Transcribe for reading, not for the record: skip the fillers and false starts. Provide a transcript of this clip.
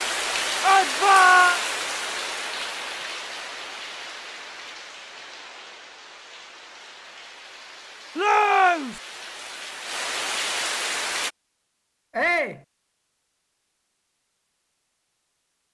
Hey!